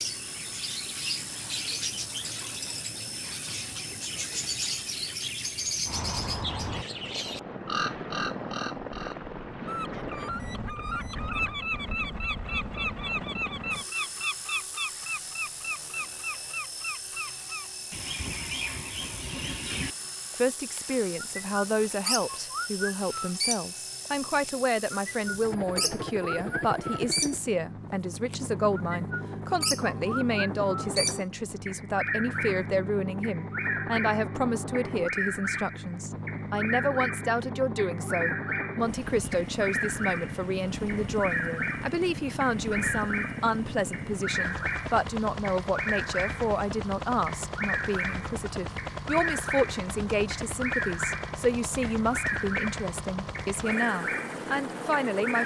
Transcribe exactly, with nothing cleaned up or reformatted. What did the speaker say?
First experience of how those are helped who will help themselves. I'm quite aware that my friend Wilmore is peculiar, but he is sincere and as rich as a gold mine. Consequently, he may indulge his eccentricities without any fear of their ruining him, and I have promised to adhere to his instructions. I never once doubted your doing so. Monte Cristo chose this moment for re-entering the drawing room. I believe he found you in some unpleasant position, but do not know of what nature, for I did not ask, not being inquisitive. Your misfortunes engaged his sympathies, so you see you must have been interesting. He is here now. And finally, my